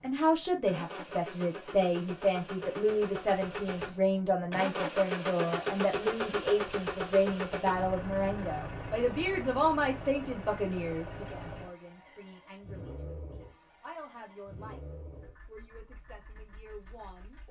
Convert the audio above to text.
And how should they have suspected it, they who fancied that Louis XVII reigned on the ninth of Thermidor, and that Louis XVIII was reigning at the Battle of Marengo? "By the beards of all my sainted buccaneers," began Morgan, springing angrily to his feet, "I'll have your life. Were you a success in the year 1